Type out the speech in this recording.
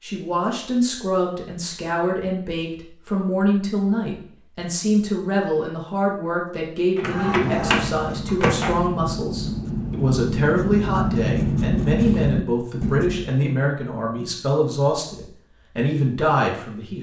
She washed and scrubbed and scoured and baked from morning till night, and seemed to revel in the hard work that gave the needed exercise to her strong muscles. It was a terribly hot day, and many men in both the British and the American armies fell exhausted, and even died from the heat